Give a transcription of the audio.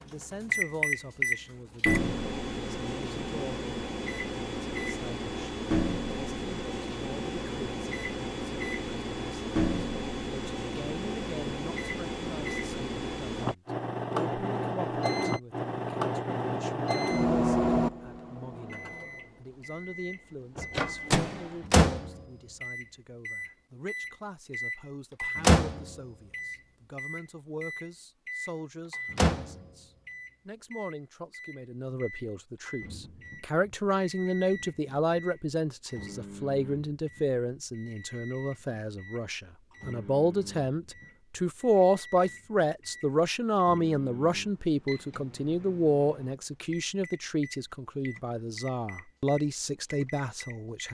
The center of all this opposition was the German under the influence of this friendly reforms that we decided to go there. The rich classes opposed the power of the Soviets, the government of workers, soldiers, and peasants. Next morning, Trotsky made another appeal to the troops, characterizing the note of the Allied representatives as a flagrant interference in the internal affairs of Russia, and a bold attempt to force by threats the Russian army and the Russian people to continue the war in execution of the treaties concluded by the Tsar. Bloody six-day battle which